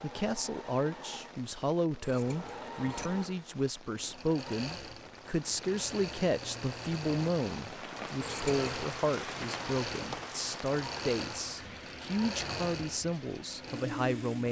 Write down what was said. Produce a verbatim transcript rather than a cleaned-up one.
The castle arch, whose hollow tone returns each whisper spoken, could scarcely catch the feeble moan which told her heart was broken. Starred dates, huge cloudy symbols of a high romance.